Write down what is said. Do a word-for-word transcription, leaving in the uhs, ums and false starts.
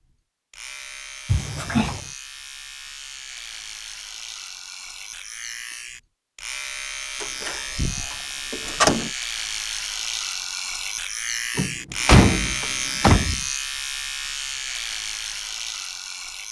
Okay.